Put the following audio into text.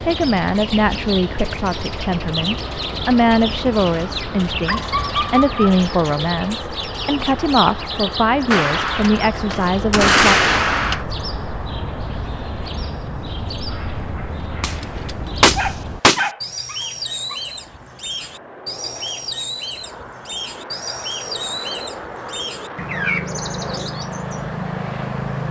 Take a man of naturally quixotic temperament, a man of chivalrous instincts and a feeling for romance, and cut him off for 5 years from the exercise of those qualities.